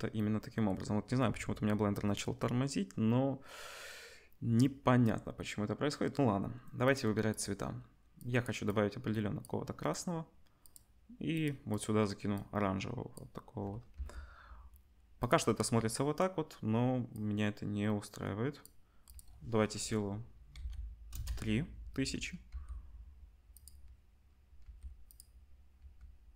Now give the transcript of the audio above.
как-то именно таким образом. Вот не знаю, почему-то у меня Blender начал тормозить, но непонятно, почему это происходит. Ну ладно, давайте выбирать цвета. Я хочу добавить определенно какого-то красного. И вот сюда закину оранжевого, вот такого вот. Пока что это смотрится вот так вот, но меня это не устраивает. Давайте силу 3000.